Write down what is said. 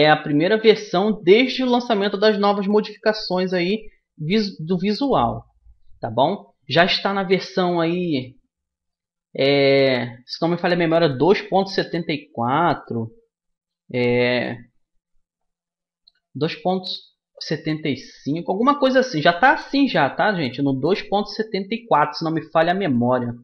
É a primeira versão desde o lançamento das novas modificações aí do visual, tá bom? Já está na versão aí, se não me falha a memória, 2.74, 2.75, alguma coisa assim. Já está assim já, tá, gente? No 2.74, se não me falha a memória.